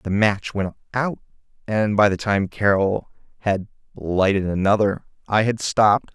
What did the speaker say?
the match went out. And by the time Carol had lighted another, I had stopped.